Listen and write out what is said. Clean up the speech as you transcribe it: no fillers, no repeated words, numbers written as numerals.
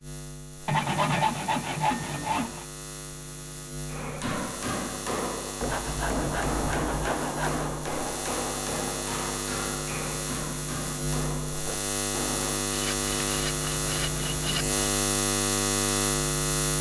(no speech)